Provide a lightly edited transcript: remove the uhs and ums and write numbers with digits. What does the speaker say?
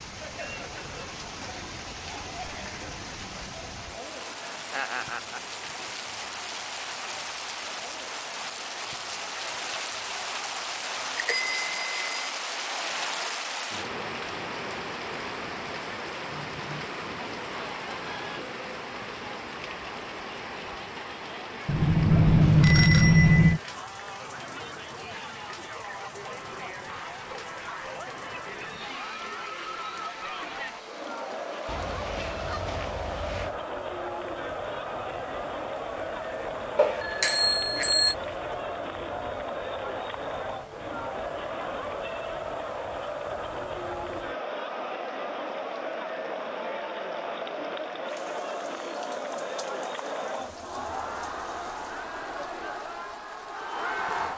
(no speech)